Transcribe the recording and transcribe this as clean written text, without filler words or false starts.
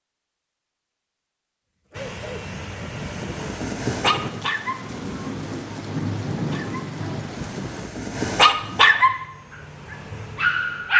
(no speech)